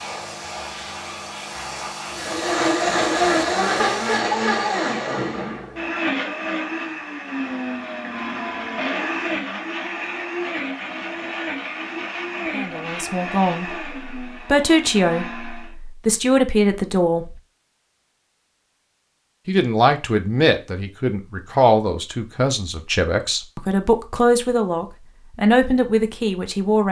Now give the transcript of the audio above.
And all is more gone. Bertuccio. The steward appeared at the door. He didn't like to admit that he couldn't recall those two cousins of Chebec's. He got a book closed with a lock and opened it with a key which he wore